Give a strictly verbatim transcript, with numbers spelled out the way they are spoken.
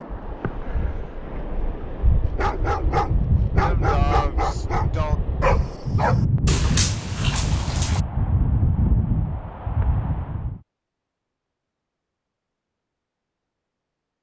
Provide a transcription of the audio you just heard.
Dogs don't.